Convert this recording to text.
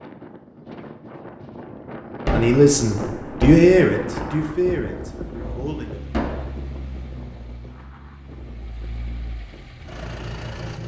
Honey, listen. Do you hear it? Do you fear it? Calling.